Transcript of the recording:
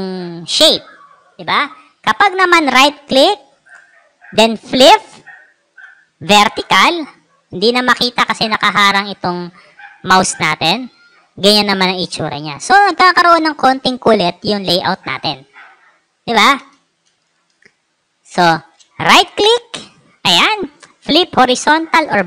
shape. Diba? Kapag naman right-click, then flip, vertical, hindi na makita kasi nakaharang itong mouse natin. Ganyan naman ang itsura niya. So, nagkakaroon ng konting kulit yung layout natin. Diba? So, right-click, ayan, flip horizontal or